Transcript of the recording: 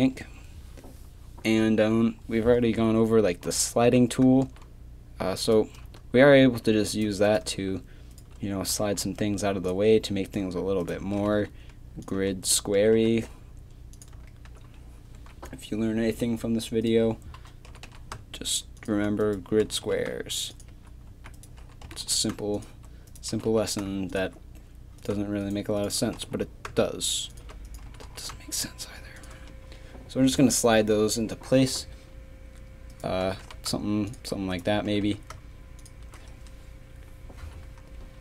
And we've already gone over like the sliding tool, so we are able to just use that to, you know, slide some things out of the way to make things a little bit more grid squarey. If you learn anything from this video, just remember grid squares. It's a simple lesson that doesn't really make a lot of sense, but it does. It doesn't make sense either. So we're just gonna slide those into place. Something like that maybe.